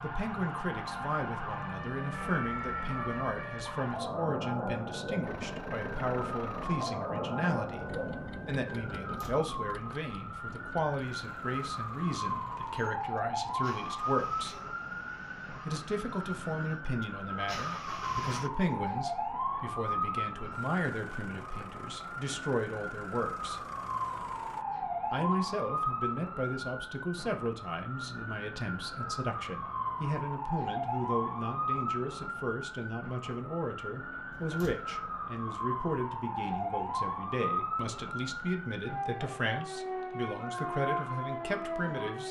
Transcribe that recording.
The Penguin critics vie with one another in affirming that Penguin art has from its origin been distinguished by a powerful and pleasing originality, and that we may look elsewhere in vain for the qualities of grace and reason that characterize its earliest works. It is difficult to form an opinion on the matter, because the Penguins, before they began to admire their primitive painters, destroyed all their works. I myself have been met by this obstacle several times in my attempts at seduction. He had an opponent who, though not dangerous at first and not much of an orator, was rich, and was reported to be gaining votes every day. It must at least be admitted that to France belongs the credit of having kept primitives